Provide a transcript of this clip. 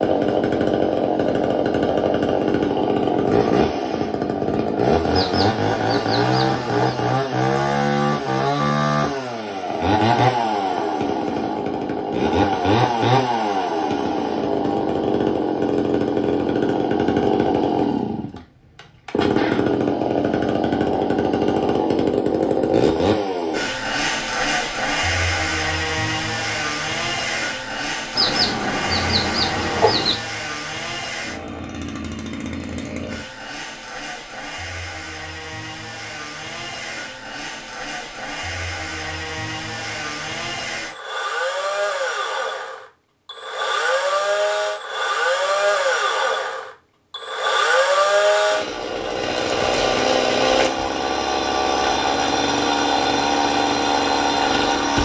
(no speech)